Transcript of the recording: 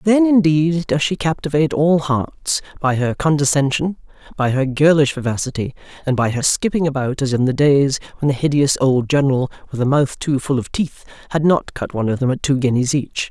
Then indeed does she captivate all hearts by her condescension, by her girlish vivacity, and by her skipping about as in the days when the hideous old general, with a mouth too full of teeth, had not cut one of them at 2 guineas each.